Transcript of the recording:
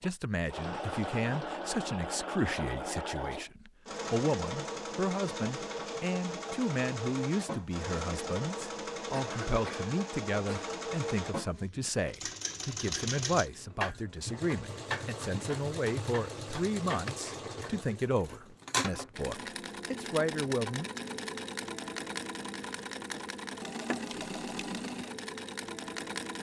Just imagine, if you can, such an excruciating situation. A woman, her husband, and two men who used to be her husbands, all compelled to meet together and think of something to say, to give them advice about their disagreement, and sends them away for 3 months to think it over. Honest book. Its writer will...